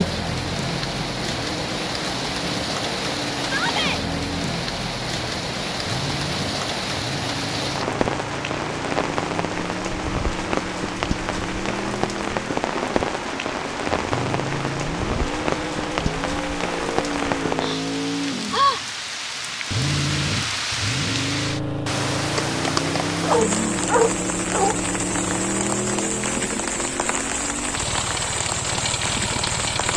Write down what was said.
(no speech)